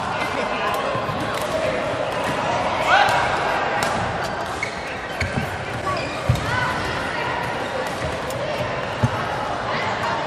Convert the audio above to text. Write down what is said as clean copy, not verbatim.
(no speech)